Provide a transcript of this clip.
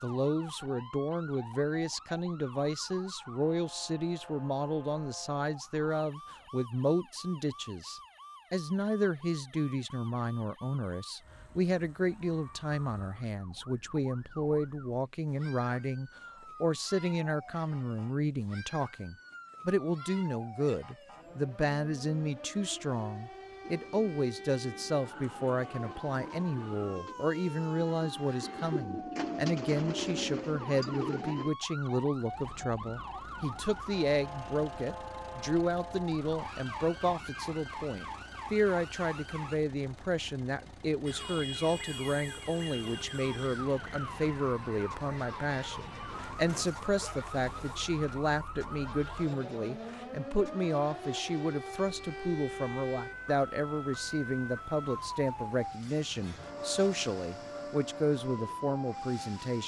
The loaves were adorned with various cunning devices. Royal cities were modeled on the sides thereof with moats and ditches. As neither his duties nor mine were onerous, we had a great deal of time on our hands, which we employed walking and riding, or sitting in our common room reading and talking. But it will do no good. The bad is in me too strong. It always does itself before I can apply any rule, or even realize what is coming. And again she shook her head with a bewitching little look of trouble. He took the egg, broke it, drew out the needle, and broke off its little point. Here I tried to convey the impression that it was her exalted rank only which made her look unfavorably upon my passion, and suppressed the fact that she had laughed at me good-humoredly and put me off as she would have thrust a poodle from her lap without ever receiving the public stamp of recognition socially, which goes with a formal presentation.